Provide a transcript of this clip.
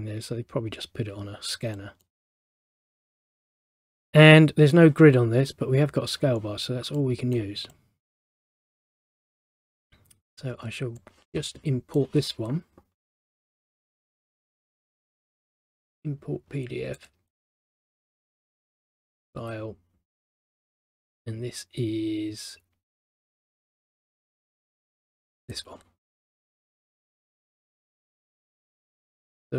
there, so they probably just put it on a scanner. And there's no grid on this, but we have got a scale bar, so that's all we can use. So I shall just import this one. Import PDF file, and this is this one.